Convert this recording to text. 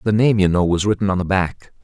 The name you know was written on the back.